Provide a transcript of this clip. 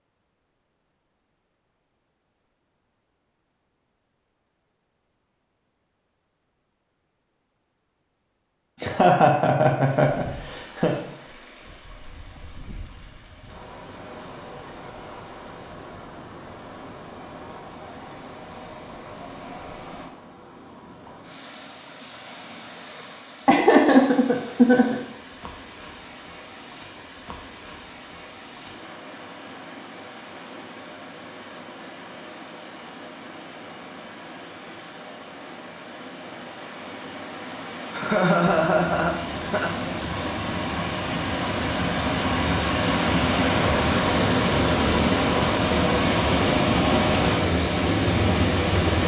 (no speech)